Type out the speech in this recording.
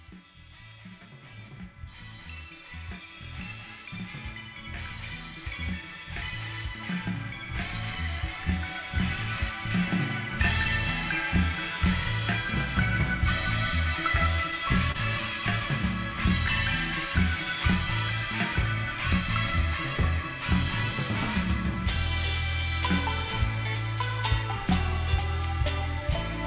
(no speech)